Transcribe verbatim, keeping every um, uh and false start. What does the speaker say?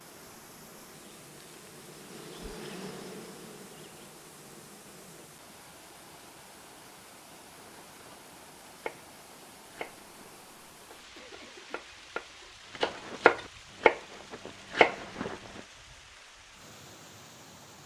(no speech)